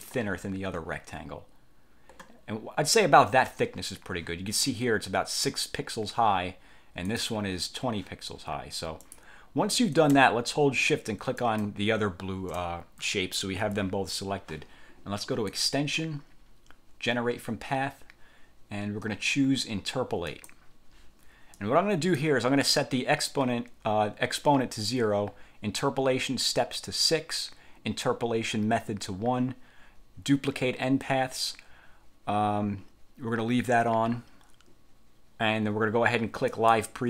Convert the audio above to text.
thinner than the other rectangle. And I'd say about that thickness is pretty good. You can see here it's about 6 pixels high, and this one is 20 pixels high. So once you've done that, let's hold Shift and click on the other blue shape so we have them both selected. And let's go to Extension, Generate from Path, and we're going to choose Interpolate. And what I'm going to do here is I'm going to set the exponent to 0, interpolation steps to 6, interpolation method to 1, duplicate end paths. We're going to leave that on, and then we're going to go ahead and click Live Preview.